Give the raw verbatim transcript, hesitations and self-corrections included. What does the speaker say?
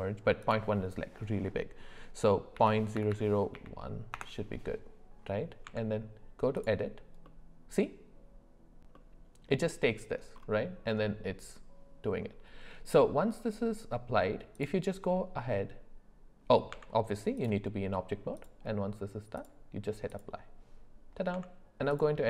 merge, but zero point one is like really big. So zero point zero zero one should be good, right? And then go to edit. See? It just takes this, right? And then it's doing it. So once this is applied, if you just go ahead, oh, obviously you need to be in object mode. And once this is done, you just hit apply. Ta-da! And now go into